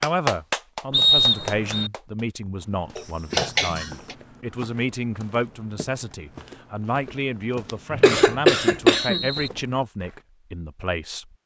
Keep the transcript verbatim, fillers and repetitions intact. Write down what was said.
However, on the present occasion, the meeting was not one of this kind. It was a meeting convoked of necessity, and likely in view of the threatened calamity to affect every chinovnik in the place.